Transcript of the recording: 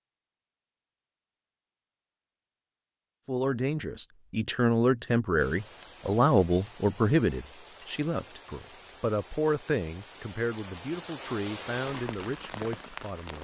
Full or dangerous, eternal or temporary, allowable or prohibited, she loved. But a poor thing compared with the beautiful tree found in the rich, moist autumn.